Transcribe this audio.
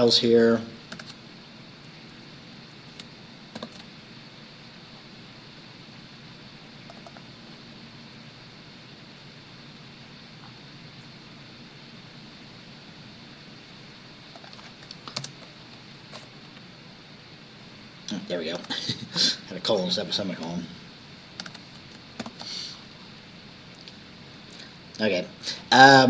here. There we go. Had a colon instead of a semicolon. Okay.